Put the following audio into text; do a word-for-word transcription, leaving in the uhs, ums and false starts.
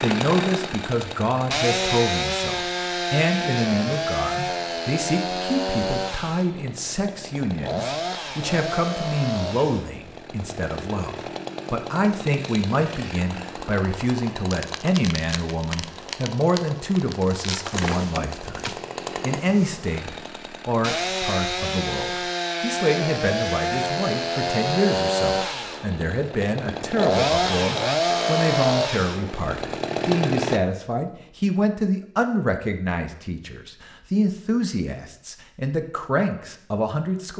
They know this because God has told them so. And in the name of God, they seek to keep people tied in sex unions, which have come to mean loathing instead of love. But I think we might begin by refusing to let any man or woman have more than two divorces in one lifetime, in any state or part of the world. This lady had been the writer's wife for ten years or so, and there had been a terrible uproar when they voluntarily parted. Being dissatisfied, he went to the unrecognized teachers, the enthusiasts, and the cranks of a hundred schools.